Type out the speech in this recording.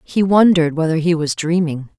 He wondered whether he was dreaming.